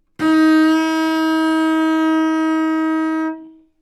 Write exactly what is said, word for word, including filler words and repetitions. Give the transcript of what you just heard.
(no speech)